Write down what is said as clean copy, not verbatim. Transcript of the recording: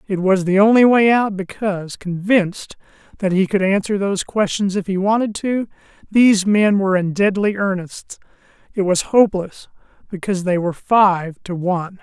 It was the only way out because, convinced that he could answer those questions if he wanted to, these men were in deadly earnest. It was hopeless because they were 5 to 1.